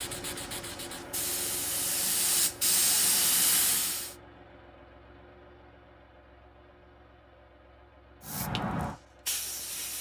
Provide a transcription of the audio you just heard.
(no speech)